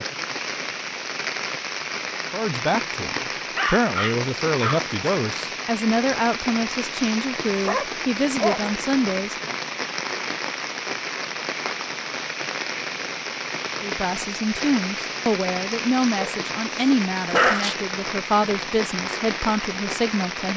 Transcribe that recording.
Charge back to him. Apparently, it was a fairly hefty dose. As another outcome of his change of food, he visited on Sundays 3 brasses and tunes, aware that no message on any matter connected with her father's business had prompted her signal to